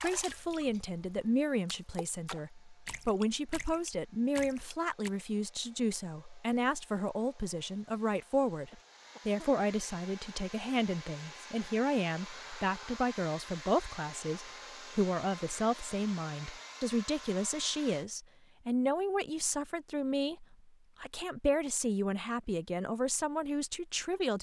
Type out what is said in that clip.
Grace had fully intended that Miriam should play center, but when she proposed it, Miriam flatly refused to do so and asked for her old position of right forward. Therefore, I decided to take a hand in things, and here I am, backed by girls from both classes who are of the self-same mind, as ridiculous as she is. And knowing what you suffered through me, I can't bear to see you unhappy again over someone who's too trivial to